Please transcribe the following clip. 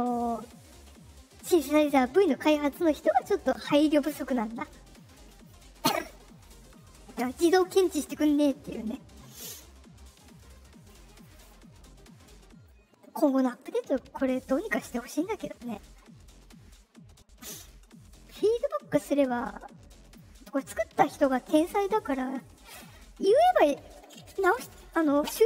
シンセサイザー V の開発の人がちょっと配慮不足なんだ。自動検知してくんねえっていうね。今後のアップデートこれどうにかしてほしいんだけどね。フィードバックすれば、これ作った人が天才だから言えば直し修